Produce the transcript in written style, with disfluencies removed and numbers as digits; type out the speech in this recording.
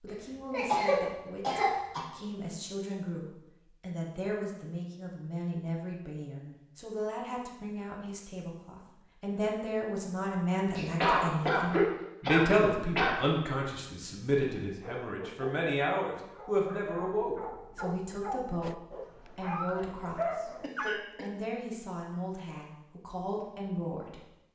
The king only said that wit came as children grew, and that there was the making of a man in every bairn. So the lad had to bring out his tablecloth, and then there was not a man that lacked anything. They tell of people unconsciously submitted to this hemorrhage for many hours, who have never awoke. So he took the boat and rowed across, and there he saw an old hag, who called and roared.